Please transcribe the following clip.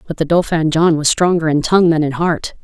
But the Dauphin John was stronger in tongue than in heart.